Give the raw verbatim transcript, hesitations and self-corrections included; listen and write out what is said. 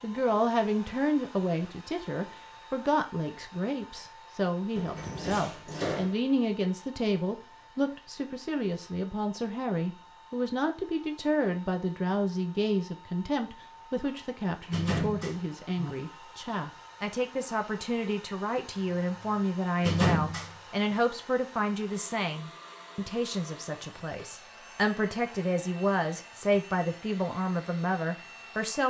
The girl, having turned away to titter, forgot Lake's grapes, so he helped himself, and leaning against the table, looked superciliously upon Sir Harry, who was not to be deterred by the drowsy gaze of contempt with which the captain retorted his angry chaff. I take this opportunity to write to you and inform you that I am well, and in hopes for to find you the same. Temptations of such a place, unprotected as he was, save by the feeble arm of a mother, are so